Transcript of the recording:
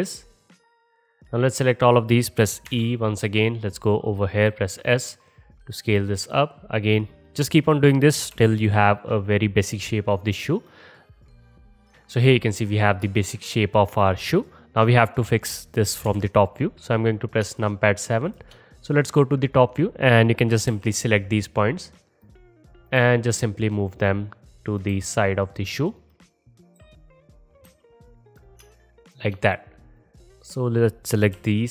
Now let's select all of these, press E once again. Let's go over here, press S to scale this up. Again, just keep on doing this till you have a very basic shape of this shoe. So here you can see we have the basic shape of our shoe. Now we have to fix this from the top view. So I'm going to press numpad 7. So let's go to the top view and you can just simply select these points and just simply move them to the side of the shoe like that. So let's select these